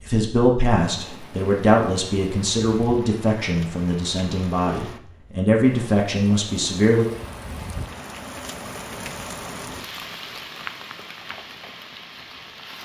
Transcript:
If his bill passed, there would doubtless be a considerable defection from the dissenting body, and every defection must be severely